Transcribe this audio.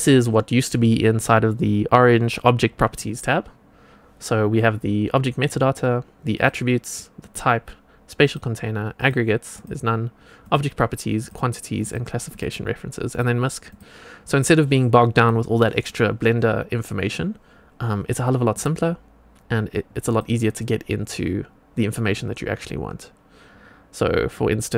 This is what used to be inside of the orange Object Properties tab. So we have the object metadata, the attributes, the type, spatial container, aggregates, there's none, object properties, quantities, and classification references, and then MISC. So instead of being bogged down with all that extra Blender information, it's a hell of a lot simpler, and it's a lot easier to get into the information that you actually want. So for instance,